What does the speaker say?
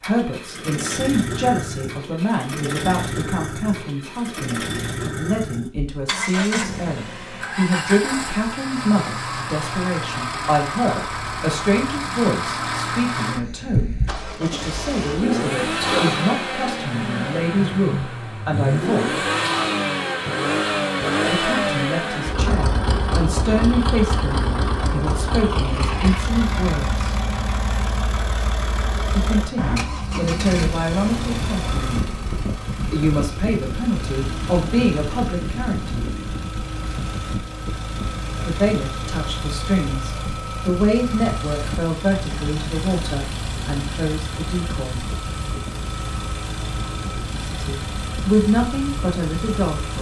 Herbert's insane jealousy of the man who was about to become Catherine's husband had led him into a serious error. He had driven Catherine's mother to desperation. I heard a stranger's voice speaking in a tone which, to say the least of it, is not customary in a lady's room, and I thought. The captain left his chair and sternly faced me. He had spoken his insolent words. He continued in a tone of ironical compliment. You must pay the penalty of being a public character. The bailiff touched the strings. The wave network fell vertically into the water and closed the decoy. With nothing but a little dog for